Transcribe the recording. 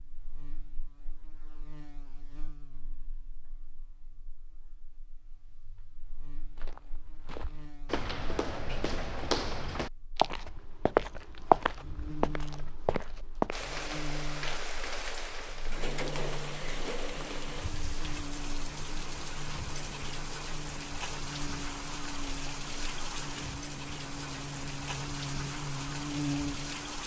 (no speech)